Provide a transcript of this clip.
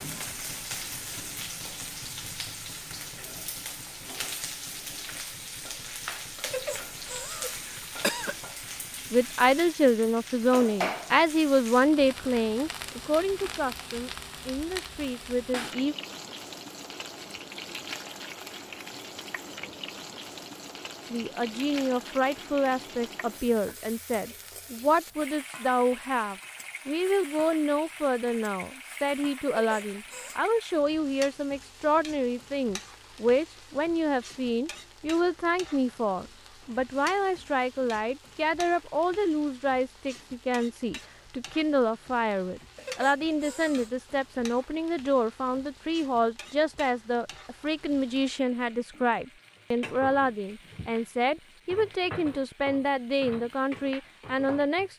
with idle children of his own age. As he was one day playing, according to custom, in the streets with his a genie of frightful aspect appeared and said, "What wouldst thou have?" "We will go no further now," said he to Aladdin. "I will show you here some extraordinary things, which, when you have seen, you will thank me for. But while I strike a light, gather up all the loose dry sticks you can see, to kindle a fire with." Aladdin descended the steps and, opening the door, found the 3 halls just as the African magician had described for Aladdin, and said he would take him to spend that day in the country, and on the next